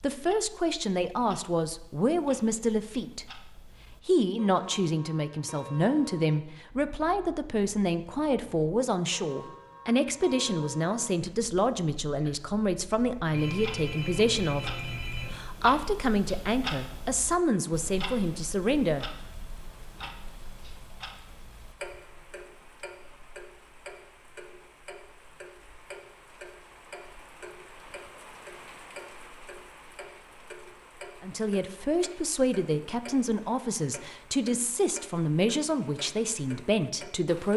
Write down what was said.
The first question they asked was, where was Mr. Lafitte? He, not choosing to make himself known to them, replied that the person they inquired for was on shore. An expedition was now sent to dislodge Mitchell and his comrades from the island he had taken possession of. After coming to anchor, a summons was sent for him to surrender. Until he had first persuaded their captains and officers to desist from the measures on which they seemed bent. To the